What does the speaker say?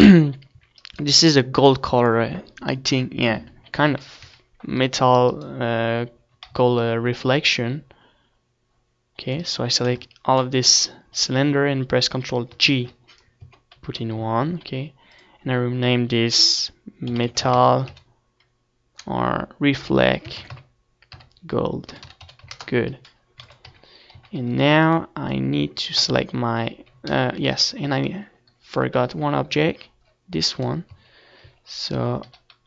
This is a gold color, I think. Yeah, kind of metal gold reflection. Okay, so I select all of this cylinder and press Ctrl G, put in 1. Okay, and I rename this metal or reflect gold. Good. And now I need to select my yes, and I forgot one object, this one. So